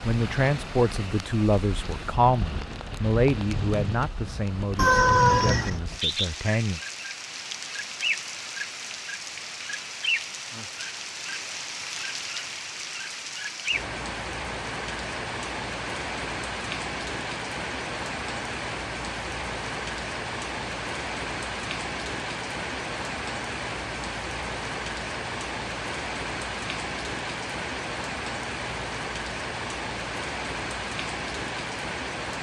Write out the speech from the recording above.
When the transports of the two lovers were calmer, Milady, who had not the same motives of forgetfulness as D'Artagnan,